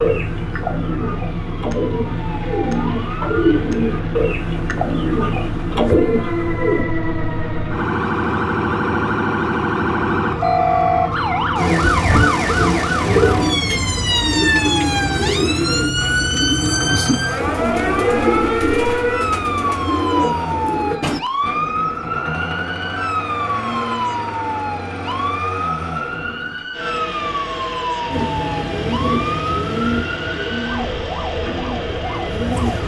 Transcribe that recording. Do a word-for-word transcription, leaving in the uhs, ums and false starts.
(no speech)